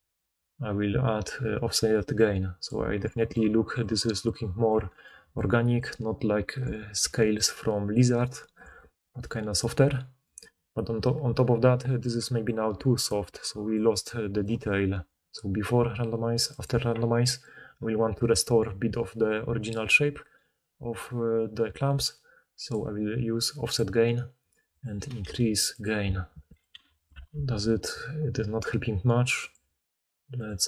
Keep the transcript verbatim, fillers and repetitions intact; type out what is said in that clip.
I will add uh, offset again. So I definitely look, this is looking more organic, not like uh, scales from Lizard, but kind of softer. But on, to on top of that, uh, this is maybe now too soft, so we lost uh, the detail. So before randomize, after randomize, we want to restore a bit of the original shape of uh, the clamps. So I will use offset gain and increase gain. Does it? It is not helping much. Let's